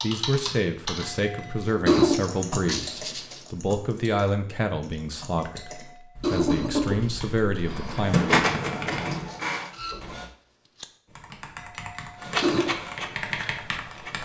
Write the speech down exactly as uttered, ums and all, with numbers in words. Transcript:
These were saved for the sake of preserving the several breeds, the bulk of the island cattle being slaughtered, as the extreme severity of the climate